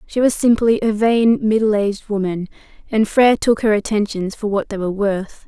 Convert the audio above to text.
She was simply a vain, middle-aged woman, and Frere took her attentions for what they were worth.